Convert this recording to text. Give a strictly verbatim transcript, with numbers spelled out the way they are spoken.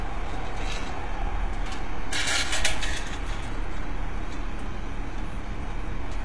(no speech)